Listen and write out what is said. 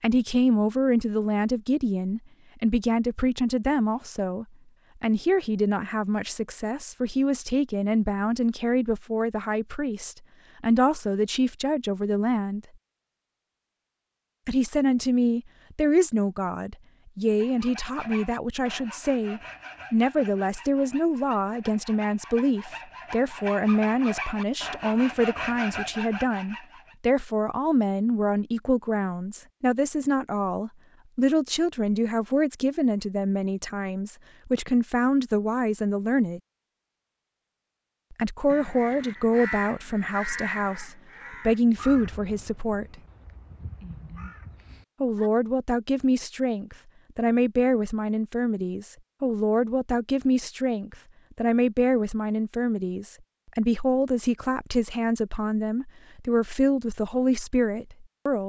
And he came over into the land of Gideon, and began to preach unto them also. And here he did not have much success, for he was taken and bound and carried before the high priest, and also the chief judge over the land. And he said unto me, There is no God. Yea, and he taught me that which I should say. Nevertheless there was no law against a man's belief. Therefore a man was punished only for the crimes which he had done. Therefore all men were on equal grounds. Now this is not all. Little children do have words given unto them many times, which confound the wise and the learned. And Korihor did go about from house to house, begging food for his support. O Lord, wilt thou give me strength, that I may bear with mine infirmities? O Lord, wilt thou give me strength, that I may bear with mine infirmities? And behold, as he clapped his hands upon them, they were filled with the Holy Spirit.